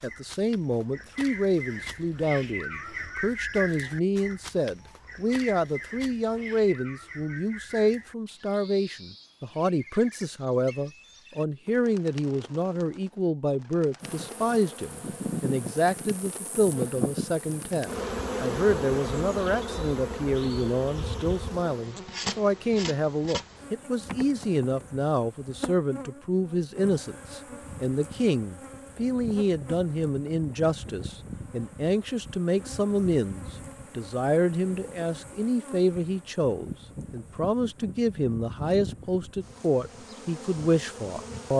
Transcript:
At the same moment, 3 ravens flew down to him, perched on his knee, and said, "We are the 3 young ravens whom you saved from starvation." The haughty princess, however, on hearing that he was not her equal by birth, despised him, and exacted the fulfillment of a second task. "I heard there was another accident up here," he went on, still smiling, "so I came to have a look." It was easy enough now for the servant to prove his innocence, and the king, feeling he had done him an injustice, and anxious to make some amends, desired him to ask any favor he chose, and promised to give him the highest post at court he could wish for.